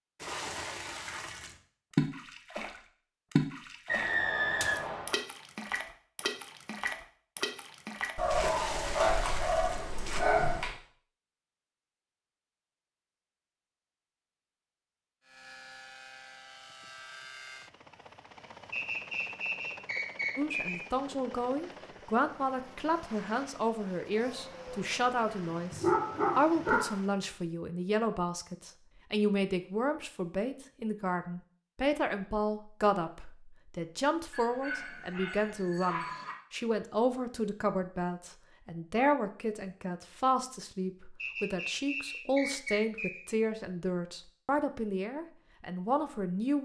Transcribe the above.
And the tongues were going, Grandmother clapped her hands over her ears to shut out the noise. I will put some lunch for you in the yellow basket, and you may dig worms for bait in the garden. Peter and Paul got up. They jumped forward and began to run. She went over to the cupboard bed, and there were Kit and Kat fast asleep, with their cheeks all stained with tears and dirt. Right up in the air, and one of her new